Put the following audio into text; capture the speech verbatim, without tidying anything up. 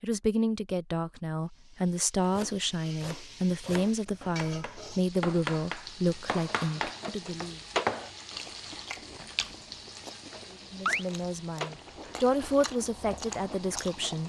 It was beginning to get dark now, and the stars were shining, and the flames of the fire made the river look like ink. To believe. Miss Milner's mind. Dorriforth was affected at the description,